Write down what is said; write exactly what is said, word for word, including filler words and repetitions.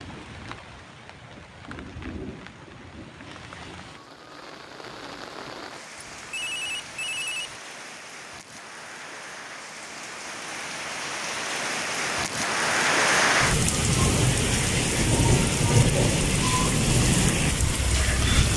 (no speech)